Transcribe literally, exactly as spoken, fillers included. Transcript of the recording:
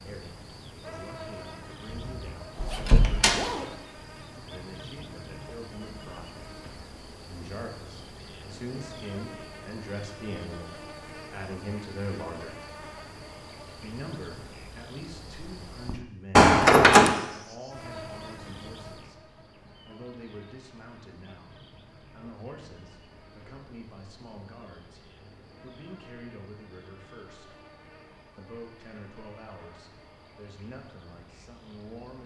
Soon skinned and dressed the animal, adding him to their larder. They numbered at least two hundred men, all had arms and horses, although they were dismounted now, and the horses, accompanied by small guards, were being carried over the river first. About ten or twelve hours, there's nothing like something warm